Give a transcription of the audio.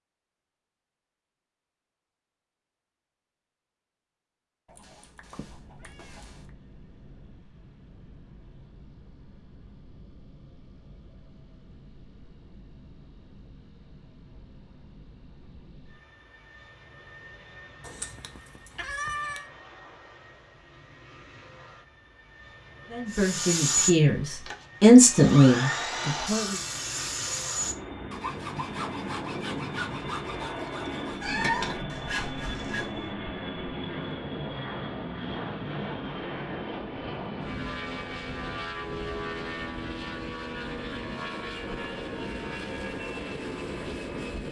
Then Bertha appears. Instantly, the party...